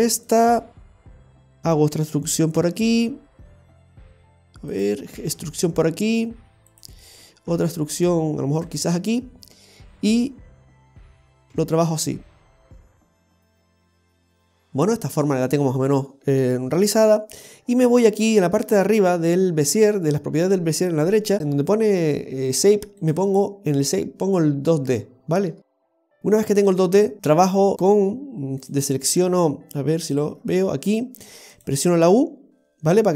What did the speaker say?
esta. Hago otra instrucción por aquí. A ver, instrucción por aquí. Otra instrucción, a lo mejor quizás aquí. Y lo trabajo así. Bueno, esta forma la tengo más o menos realizada. Y me voy aquí en la parte de arriba del Bezier, de las propiedades del Bezier en la derecha, en donde pone Shape, me pongo en el Shape, pongo el 2D, ¿vale? Una vez que tengo el 2D, trabajo con, deselecciono, a ver si lo veo aquí, presiono la U, ¿vale? Para